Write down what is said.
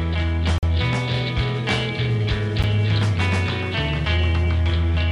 (no speech)